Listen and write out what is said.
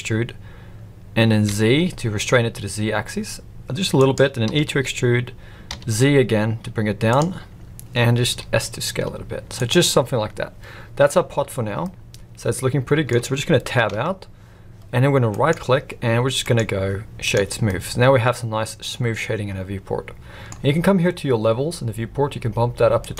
extrude, and then Z to restrain it to the Z axis, just a little bit, and then E to extrude, Z again to bring it down, and just S to scale it a bit. So just something like that. That's our pot for now. So it's looking pretty good. So we're just going to tab out, and then we're going to right click, and we're just going to go shade smooth. So now we have some nice smooth shading in our viewport. And you can come here to your levels in the viewport. You can bump that up to